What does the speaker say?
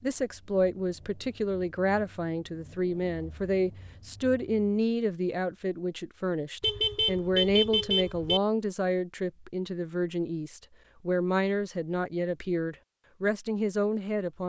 This exploit was particularly gratifying to the three men, for they stood in need of the outfit which it furnished, and were enabled to make a long-desired trip into the virgin East, where miners had not yet appeared. Resting his own head upon